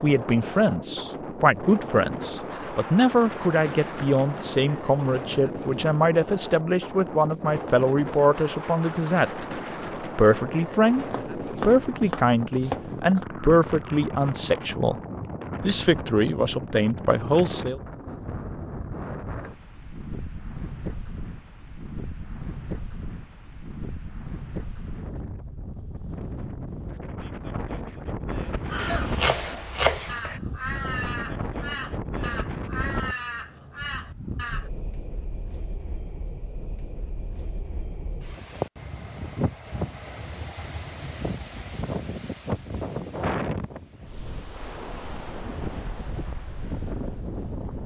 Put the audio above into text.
We had been friends, quite good friends, but never could I get beyond the same comradeship which I might have established with one of my fellow reporters upon the Gazette. Perfectly frank, perfectly kindly, and perfectly unsexual. This victory was obtained by wholesale.